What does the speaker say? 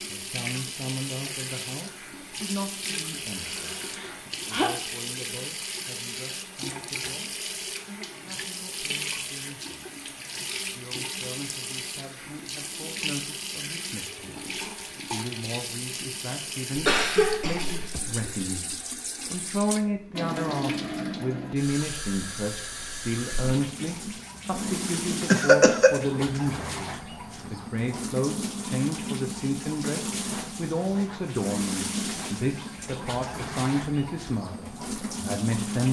Coming down to the house is not to be empty. Pulling the ball, have you just come up the ball? The more grease is that given, make it sweaty. Controlling it the other arm with diminished interest, still earnestly, substituted the corpse for the living. The grey clothes changed for the silken dress with all its adornments. This the part assigned to Mrs. Murdoch. Had met them